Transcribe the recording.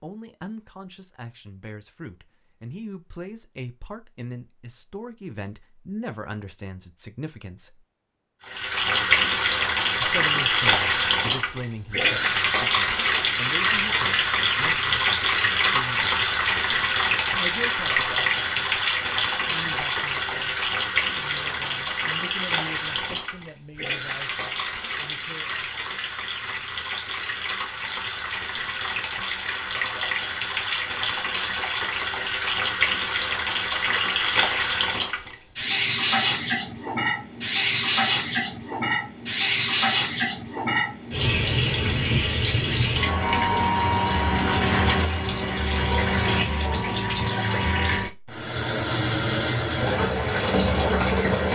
only unconscious action bears fruit, and he who plays a part in an historic event never understands its significance. The Southerners came, as if blaming his second, and raising his head as much my dear Capital, I'm looking at you with an affection that made his eyes fall, and his hair.